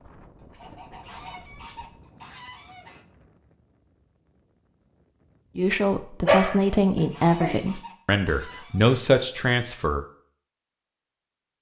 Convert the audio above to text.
Usual, the fascinating in everything. Render, no such transfer.